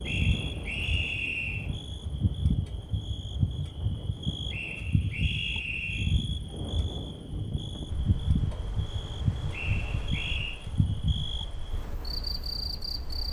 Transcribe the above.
(no speech)